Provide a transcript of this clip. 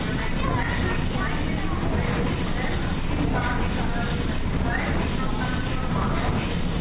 (no speech)